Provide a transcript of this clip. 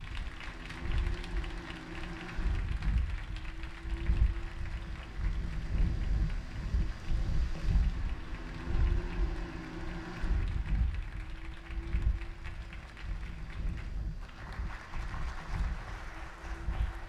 (no speech)